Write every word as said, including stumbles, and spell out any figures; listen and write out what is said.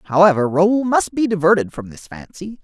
However, Roll must be diverted from this fancy.